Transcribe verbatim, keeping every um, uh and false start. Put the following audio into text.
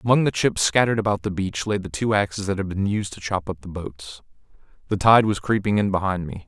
Among the chips scattered about the beach lay the two axes that had been used to chop up the boats. The tide was creeping in behind me.